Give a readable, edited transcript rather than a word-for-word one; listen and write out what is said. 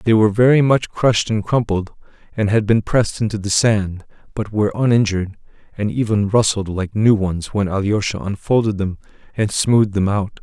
They were very much crushed and crumpled, and had been pressed into the sand, but were uninjured, and even rustled like new ones when Alyosha unfolded them and smoothed them out.